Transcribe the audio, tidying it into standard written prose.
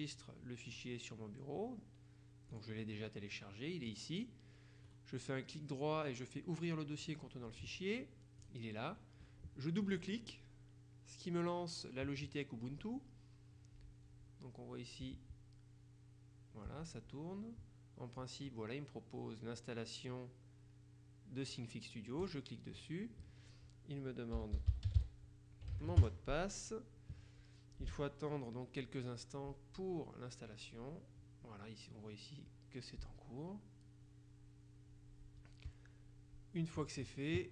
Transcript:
j'enregistre le fichier sur mon bureau. Donc je l'ai déjà téléchargé, il est ici. Je fais un clic droit et je fais ouvrir le dossier contenant le fichier. Il est là. Je double-clique, ce qui me lance la Logitech Ubuntu. Donc on voit ici, voilà, ça tourne. En principe, voilà, il me propose l'installation de ThinkFix Studio. Je clique dessus. Il me demande mon mot de passe. Il faut attendre donc quelques instants pour l'installation. Voilà, ici on voit ici que c'est en cours. Une fois que c'est fait,